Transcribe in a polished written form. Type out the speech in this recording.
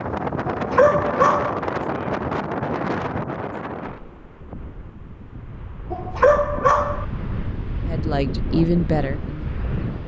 Head liked even better.